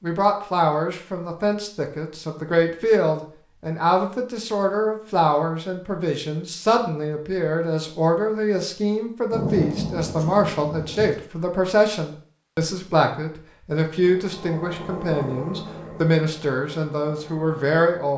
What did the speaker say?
We brought flowers from the fence thickets of the great field, and out of the disorder of flowers and provisions suddenly appeared as orderly a scheme for the feast as the Marshal had shaped for the procession. Mrs. Blackett and a few distinguished companions, the ministers and those who were very old